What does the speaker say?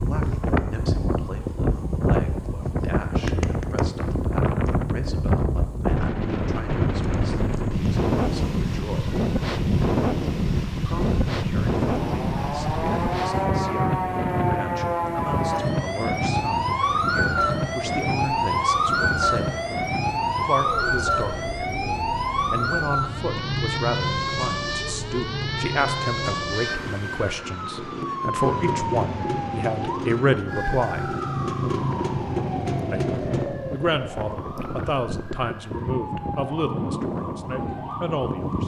Black nibsing playfully on the leg while Dash pressed on the back of Isabel like a man trying to express the feelings of absolute joy. Colin, caring for the feelings and Sierra ranch amounts to a large sum every year, which the owner thinks is worth saving. Clark was startled and went on foot was rather inclined to stoop. She asked him a great many questions, and for each one he had a ready reply. The grandfather, 1,000 times removed, of little Mr. Greensnake, and all the other